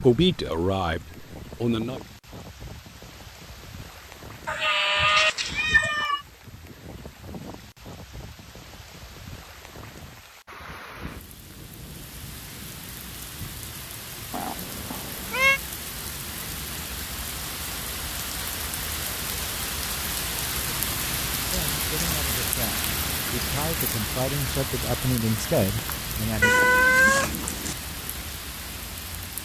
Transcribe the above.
Kobita arrived on the night. Getting out of the trap, he tied the confiding shepherd up in it instead, and added